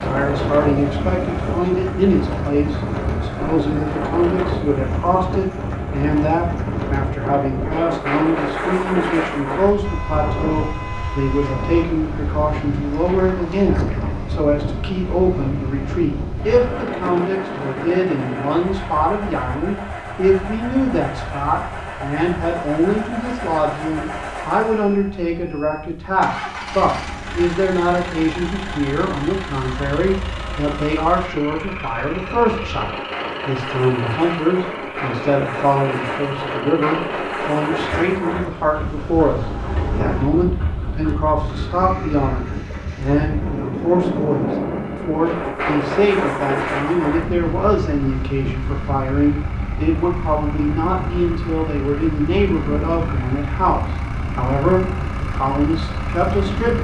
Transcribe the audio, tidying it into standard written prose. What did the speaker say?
Prior starting inspected to find it in its place, exposing that the convicts would have crossed it, and that, after having passed one of the streams which enclosed the plateau, they would have taken the precaution to lower it again, so as to keep open the retreat. If the convicts were hid in one spot of Yarmouth, if we knew that spot, and had only to dislodge them, I would undertake a direct attack. But is there not occasion to fear, on the contrary, that they are sure to fire the first shot? This time the hunters, instead of following the course of the river, plunged straight into the heart of the forest. At that moment, Pencroft stopped the army, and in a hoarse voice, for he said at that time that if there was any occasion for firing, it would probably not be until they were in the neighborhood of Granite House. However, the colonists kept a strict